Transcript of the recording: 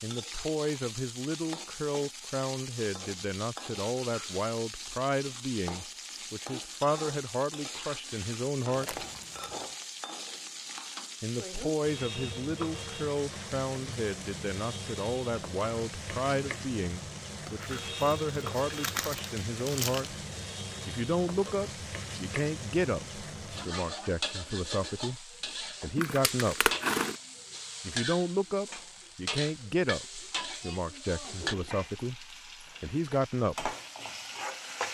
In the poise of his little curl-crowned head did there not sit all that wild pride of being, which his father had hardly crushed in his own heart. In the poise of his little curl-crowned head did there not sit all that wild pride of being, which his father had hardly crushed in his own heart. If you don't look up, you can't get up, remarked Jackson philosophically, and he's gotten up. If you don't look up, you can't get up, remarked Jackson philosophically, and he's gotten up.